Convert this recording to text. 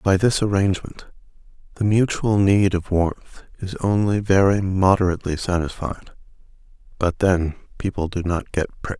By this arrangement, the mutual need of warmth is only very moderately satisfied, but then people do not get pricked.